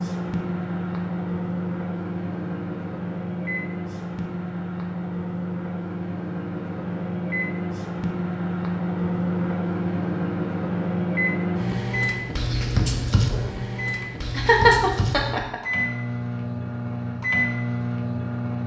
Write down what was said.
(no speech)